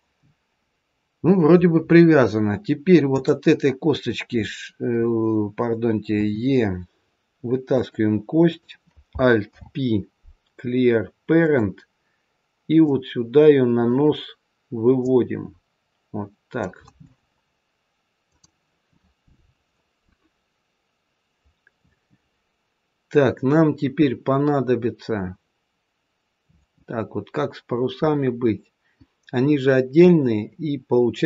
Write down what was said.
Ну, вроде бы привязано. Теперь вот от этой косточки, пардонте, Е, вытаскиваем кость, Alt-P, Clear Parent, и вот сюда ее на нос выводим. Вот так. Так, нам теперь понадобится, так вот, как с парусами быть. Они же отдельные, и получается